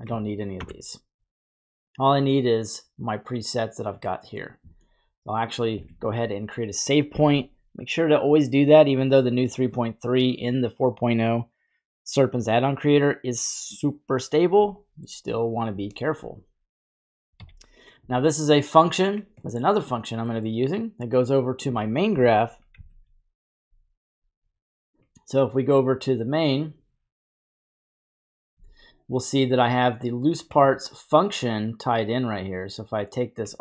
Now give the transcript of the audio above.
I don't need any of these. All I need is my presets that I've got here. I'll actually go ahead and create a save point. Make sure to always do that, even though the new 3.3 in the 4.0 Serpents add-on creator is super stable. You still want to be careful. Now this is a function, there's another function I'm going to be using that goes over to my main graph. So if we go over to the main, we'll see that I have the loose parts function tied in right here. So if I take this